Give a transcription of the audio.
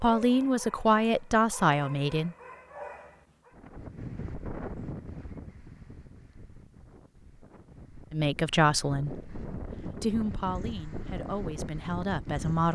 Pauline was a quiet, docile maiden. The make of Jocelyn, to whom Pauline had always been held up as a model.